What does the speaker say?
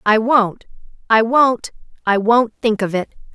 I won't think of it.